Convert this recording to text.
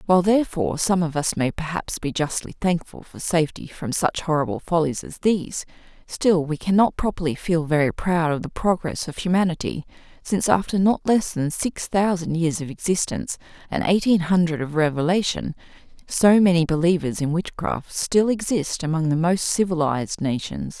While therefore some of us may perhaps be justly thankful for safety from such horrible follies as these, still we cannot properly feel very proud of the progress of humanity, since after not less than 6,000 years of existence and 1800 of revelation, so many believers in witchcraft still exist among the most civilized nations.